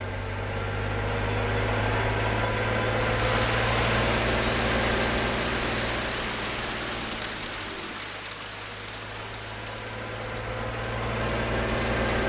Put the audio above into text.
(no speech)